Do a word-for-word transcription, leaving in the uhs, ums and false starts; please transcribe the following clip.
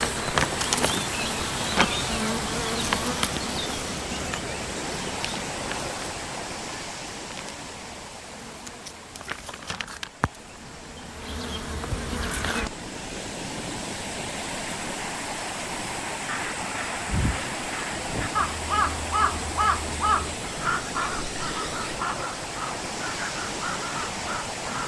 (no speech)